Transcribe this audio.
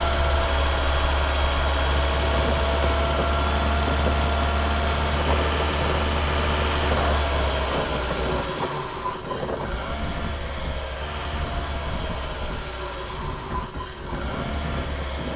(no speech)